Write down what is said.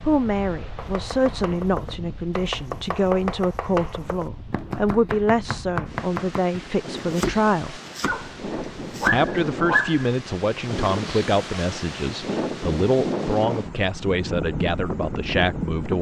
Poor Mary was certainly not in a condition to go into a court of law, and would be less so on the day fixed for the trial. After the first few minutes of watching Tom click out the messages, the little throng of castaways that had gathered about the shack moved away.